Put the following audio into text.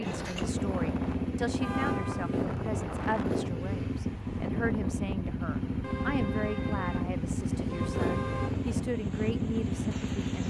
for the story, till she found herself in the presence of Mr. Williams, and heard him saying to her, "I am very glad I have assisted your son. He stood in great need of sympathy and